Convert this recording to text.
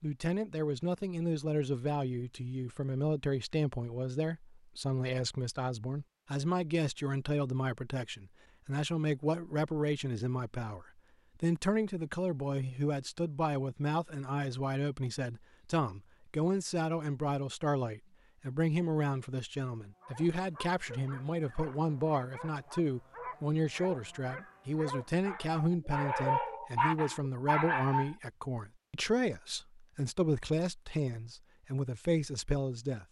"Lieutenant, there was nothing in those letters of value to you from a military standpoint, was there?" suddenly asked Miss Osborne. "As my guest, you are entitled to my protection, and I shall make what reparation is in my power." Then turning to the colored boy who had stood by with mouth and eyes wide open, he said, "Tom, go and saddle and bridle Starlight, and bring him around for this gentleman. If you had captured him, it might have put one bar, if not two, on your shoulder strap. He was Lieutenant Calhoun Pennington, and he was from the rebel army at Corinth. Betray us!" and stood with clasped hands and with a face as pale as death.